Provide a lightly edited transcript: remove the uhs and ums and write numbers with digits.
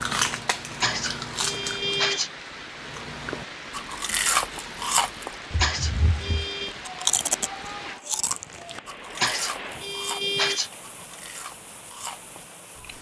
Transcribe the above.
(no speech)